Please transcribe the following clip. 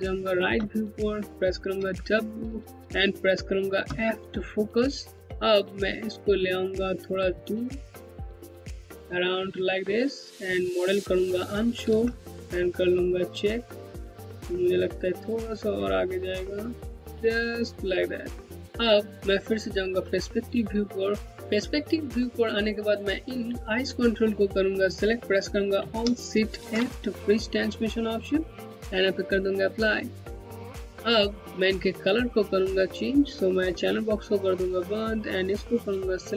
जाऊंगा right view पर, press करूंगा W एंड प्रेस करूंगा F टू फोकस। अब मैं इसको ले आऊंगा थोड़ा दूर around like this and model करूंगा अनशो एंड कर लूंगा चेक। मुझे लगता है थोड़ा सा और आगे जाएगा, जस्ट लाइक दैट। अब मैं फिर से जाऊंगा पर्सपेक्टिव व्यू पर। पर्सपेक्टिव व्यू पर आने के बाद मैं इन आइज कंट्रोल को करूंगा सिलेक्ट, प्रेस करूंगा all shift F to freeze transmission option and यहाँ पे कर दूंगा अप्लाई। अब मैं इनके कलर को करूंगा चेंज, सो मैं चैनल बॉक्स को कर दूंगा बंद एंड इसको करूंगा